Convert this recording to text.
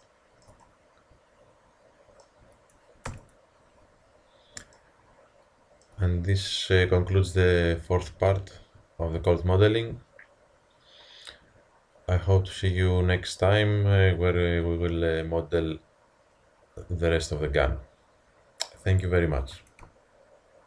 And this concludes the fourth part of the cold modeling. I hope to see you next time where we will model the rest of the gun. Thank you very much.